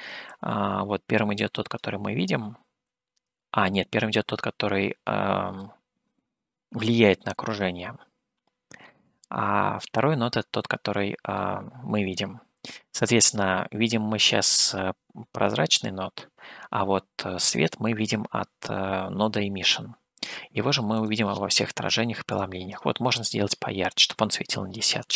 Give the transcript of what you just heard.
Вот первым идет тот, который мы видим. Нет, первым идет тот, который влияет на окружение. А второй нот — это тот, который мы видим. Соответственно, видим мы сейчас прозрачный нод, а вот свет мы видим от нода emission. Его же мы увидим во всех отражениях и преломлениях. Вот можно сделать поярче, чтобы он светил на десяточку.